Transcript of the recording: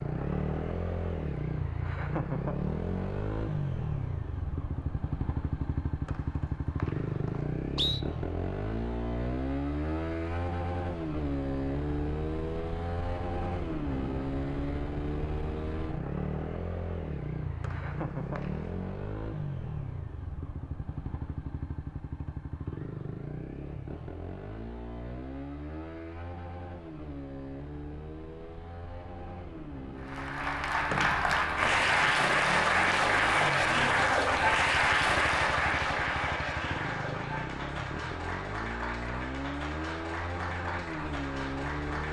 (no speech)